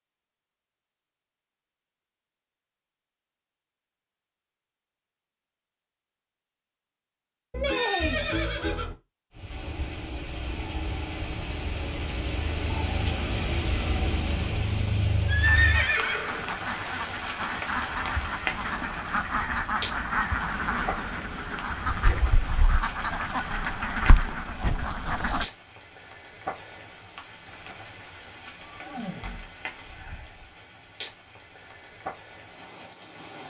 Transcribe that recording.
(no speech)